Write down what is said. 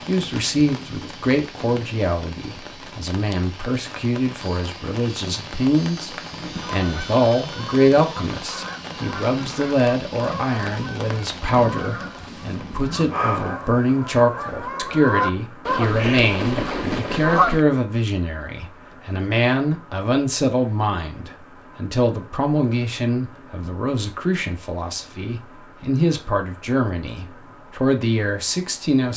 He was received with great cordiality as a man persecuted for his religious opinions, and withal a great alchemist. He rubs the lead or iron with his powder, and puts it over burning charcoal. In obscurity he remained with the character of a visionary, and a man of unsettled mind, until the promulgation of the Rosicrucian philosophy in his part of Germany, toward the year 1606